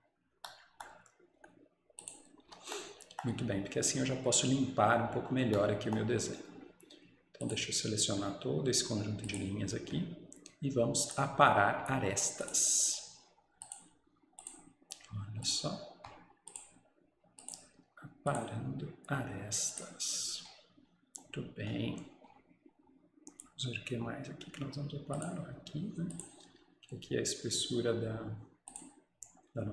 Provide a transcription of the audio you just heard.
Muito bem, porque assim eu já posso limpar um pouco melhor aqui o meu desenho. Então deixa eu selecionar todo esse conjunto de linhas aqui e vamos aparar arestas. Olha só. Aparando arestas. Muito bem. Vamos ver o que mais aqui que nós vamos aparar. Aqui, né? Aqui é a espessura da